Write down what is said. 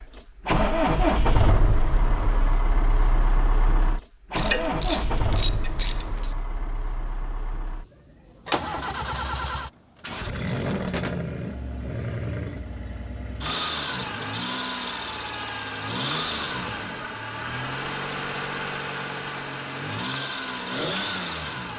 (no speech)